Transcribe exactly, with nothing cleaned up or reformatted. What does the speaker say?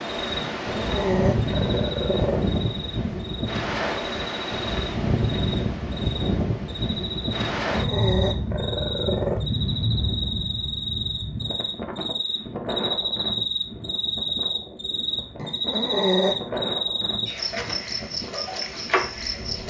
(no speech)